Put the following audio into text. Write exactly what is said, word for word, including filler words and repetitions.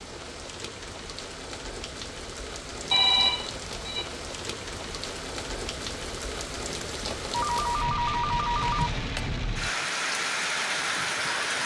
(no speech)